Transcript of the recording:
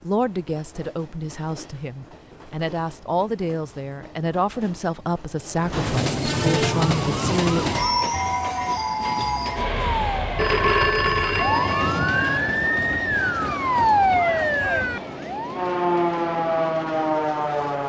Lord De Guest had opened his house to him, and had asked all the Dales there, and had offered himself up as a sacrifice to the great shrine of the Cyrian.